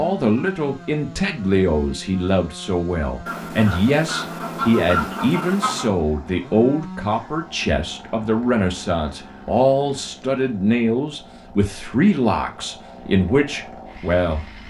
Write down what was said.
all the little intaglios he loved so well. And yes, he had even sold the old copper chest of the Renaissance, all studded nails with 3 locks, in which, well,